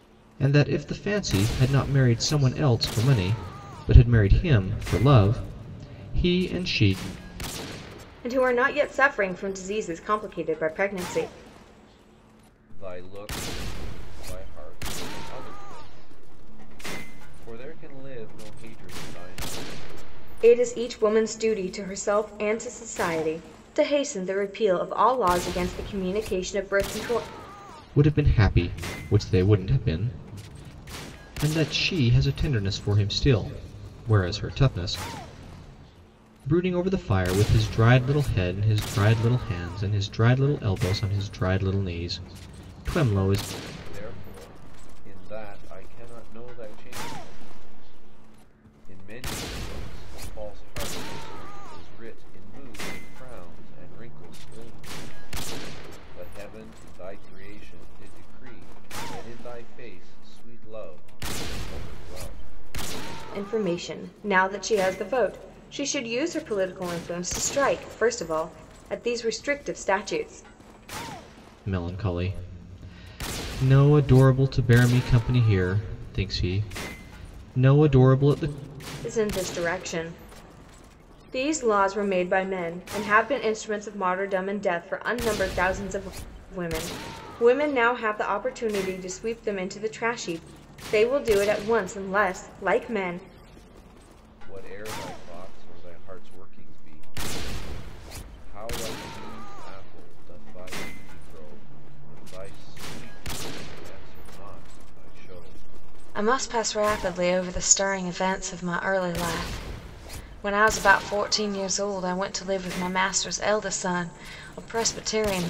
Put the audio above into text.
and that if the Fancy had not married someone else for money, but had married him for love, he and she... And who are not yet suffering from diseases complicated by pregnancy. Thy look, thy heart, and other things, for there can live no hatred in thine heart. It is each woman's duty to herself and to society to hasten the repeal of all laws against the communication of birth control. Would have been happy, which they wouldn't have been, and that she has a tenderness for him still, whereas her toughness, brooding over the fire with his dried little head and his dried little hands and his dried little elbows on his dried little knees, Twemlow is... Therefore, in that I cannot know thy change. In many books, false heartedness is writ in moods and frowns and wrinkles splendid. But heaven in thy creation did decree that in thy face sweet love overdwelt. Information. Now that she has the vote, she should use her political influence to strike, first of all, at these restrictive statutes. Melancholy. No adorable to bear me company here, thinks he. No adorable at the... is in this direction. These laws were made by men, and have been instruments of martyrdom and death for unnumbered thousands of women. Women now have the opportunity to sweep them into the trash heap. They will do it at once unless, like men... Whate'er thy thoughts or thy heart's workings be, how like Eve's apple doth thy beauty grow, and thy sweetness answer not thy show. I must pass rapidly over the stirring events of my early life. When I was about 14 years old, I went to live with my master's eldest son, a Presbyterian